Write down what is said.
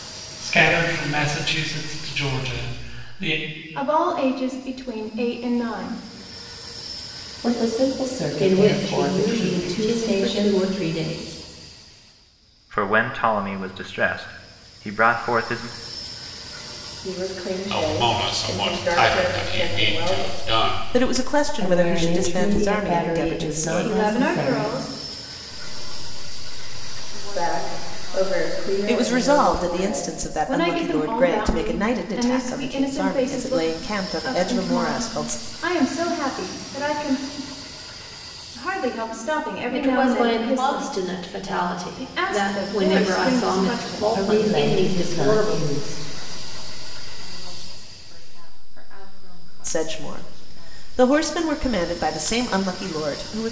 scattered from Massachusetts to Georgia. Of all ages between 8 and 9. With a simple circuit, therefore, between 2 stations or 3 days. For when Ptolemy was distressed, he brought forth his... Mona somewhat tighter than he need to have done. But it was a question whether he should disband his army and endeavor to assault. 11 are girls. It was resolved at the instance of that unlucky Lord Grey to make a nighted attack on the king's army as it lay encamped on the edge of a morass called... I am so happy that I can hardly help stopping every now and then. It was my obstinate fatality that whenever I saw Mr. Falkland in these disorders... Sedgemoor. The horsemen were commanded by the same unlucky lord, who